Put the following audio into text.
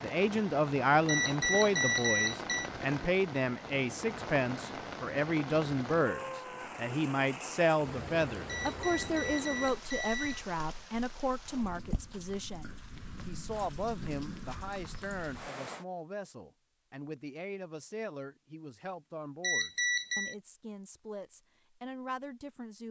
The agent of the island employed the boys and paid them a sixpence for every dozen birds, that he might sell the feathers. Of course, there is a rope to every trap and a cork to mark its position. He saw above him the high stern of a small vessel, and with the aid of a sailor he was helped on board. And its skin splits, and in rather different